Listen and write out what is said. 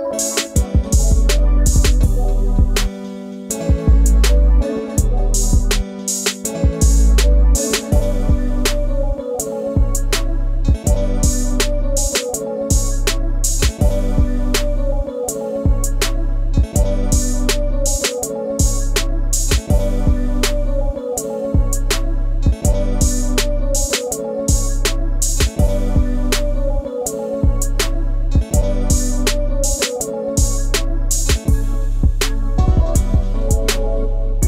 (no speech)